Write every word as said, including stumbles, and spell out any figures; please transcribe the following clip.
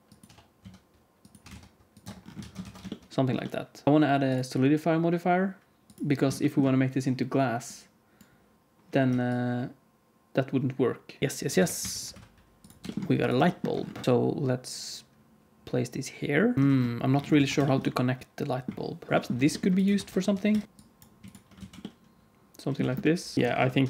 Something like that. I want to add a solidify modifier, because if we want to make this into glass, then uh, that wouldn't work. Yes, yes, yes. We got a light bulb. So let's place this here. Mm, I'm not really sure how to connect the light bulb. Perhaps this could be used for something. Something like this. Yeah, I think